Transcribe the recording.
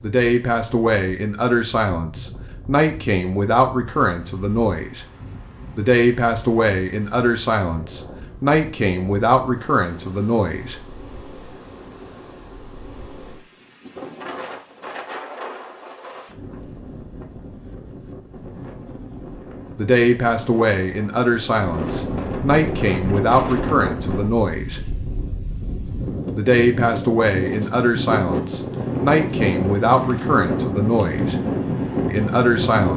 The day passed away in utter silence. Night came without recurrence of the noise. The day passed away in utter silence. Night came without recurrence of the noise. The day passed away in utter silence. Night came without recurrence of the noise. The day passed away in utter silence. Night came without recurrence of the noise. In utter silence.